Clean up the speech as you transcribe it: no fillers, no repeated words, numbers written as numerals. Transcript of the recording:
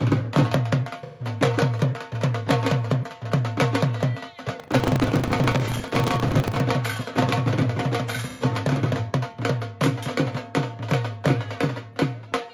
(no speech)